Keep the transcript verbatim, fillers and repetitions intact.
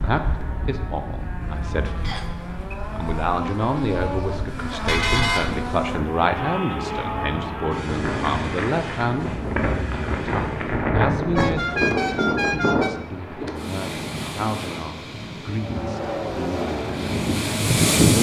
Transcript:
That is all, I said. And with Algernon, the over-whiskered crustacean firmly clutched in the right hand, and Stonehenge supported in the palm of the left hand, as we neared forward, Algernon breathed.